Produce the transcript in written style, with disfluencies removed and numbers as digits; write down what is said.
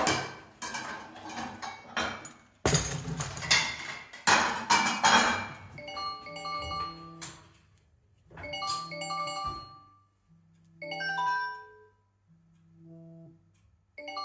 (no speech)